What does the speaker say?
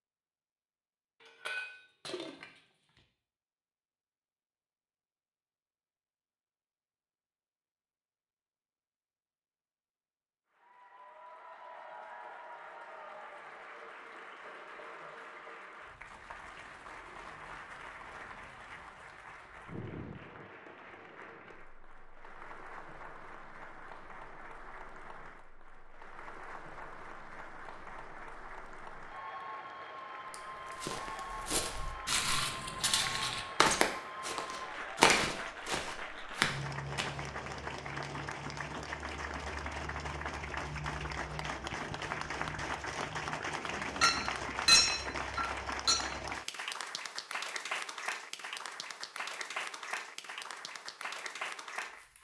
(no speech)